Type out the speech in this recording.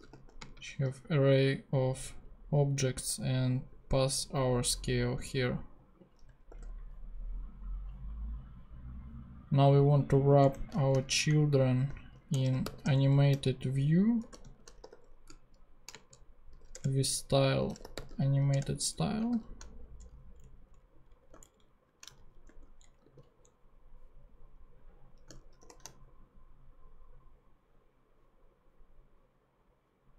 have array of objects and pass our scale here. Now we want to wrap our children in animated view with style, animated style.